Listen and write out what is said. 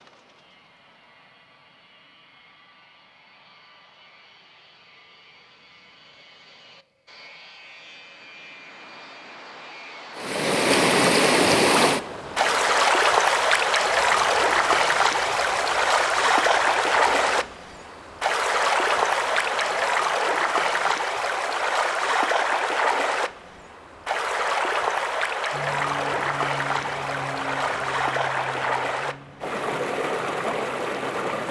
(no speech)